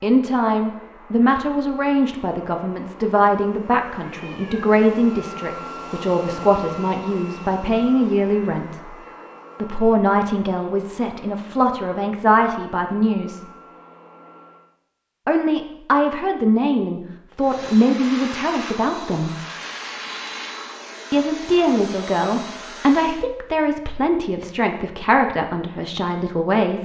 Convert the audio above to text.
In time, the matter was arranged by the government's dividing the back country into grazing districts which all the squatters might use by paying a yearly rent. The poor Nightingale was set in a flutter of anxiety by the news. "Only I have heard the name and thought maybe you would tell us about them. She is a dear little girl, and I think there is plenty of strength of character under her shy little ways."